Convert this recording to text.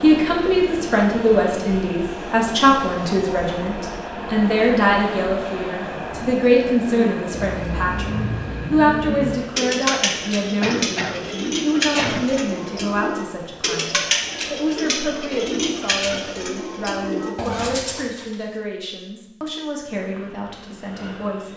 He accompanied this friend to the West Indies as chaplain to his regiment, and there died of yellow fever, to the great concern of his friend and patron, who afterwards declared that if he had known the he would not have permitted him to go out to such a climate. It was appropriate to the sorrow of food rather than to flowers, fruits, and decorations. The motion was carried without a dissenting voice.